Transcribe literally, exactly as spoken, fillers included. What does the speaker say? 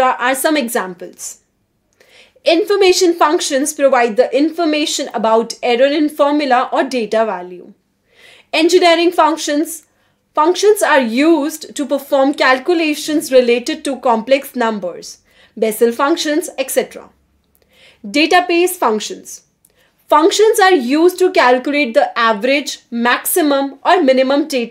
are some examples. Information functions provide the information about error in formula or data value. Engineering functions. Functions are used to perform calculations related to complex numbers, Bessel functions, et cetera. Database functions. Functions are used to calculate the average, maximum, or minimum data